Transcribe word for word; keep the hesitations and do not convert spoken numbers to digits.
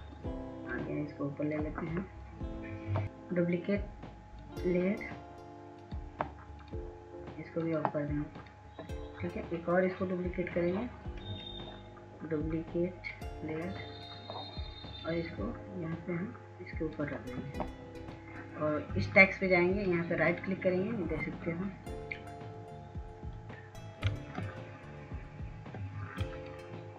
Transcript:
आगे इसको ऊपर ले लेते हैं, डुप्लीकेट लेयर इसको भी ऑफ कर देंगे। ठीक है, एक और इसको डुप्लीकेट करेंगे, डुप्लीकेट लेयर, और इसको यहाँ पे हम इसके ऊपर रख देंगे और इस टेक्स्ट पे जाएंगे, यहाँ पे राइट क्लिक करेंगे, देख सकते हैं